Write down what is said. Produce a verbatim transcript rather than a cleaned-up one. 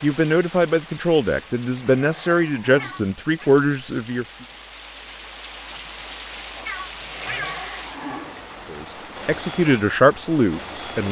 You've been notified by the control deck that it has been necessary to jettison three quarters of your... Executed a sharp salute, and